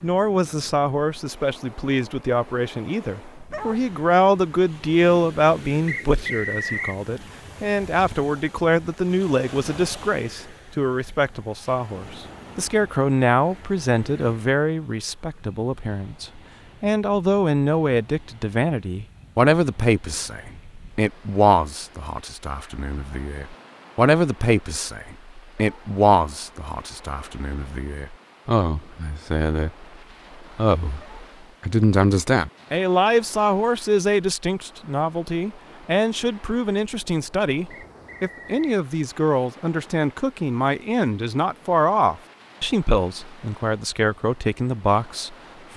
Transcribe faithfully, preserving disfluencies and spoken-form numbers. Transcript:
Nor was the Sawhorse especially pleased with the operation either, for he growled a good deal about being butchered, as he called it, and afterward declared that the new leg was a disgrace to a respectable Sawhorse. The Scarecrow now presented a very respectable appearance, and although in no way addicted to vanity, whatever the papers say, it was the hottest afternoon of the year. Whatever the papers say, it was the hottest afternoon of the year. Oh, I say that. Oh, I didn't understand. A live Sawhorse is a distinct novelty, and should prove an interesting study. If any of these girls understand cooking, my end is not far off. Fishing pills? Inquired the Scarecrow, taking the box